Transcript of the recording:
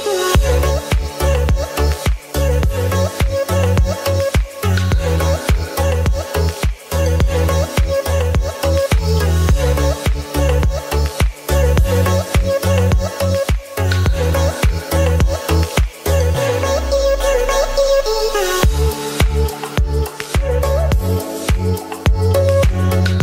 (no speech)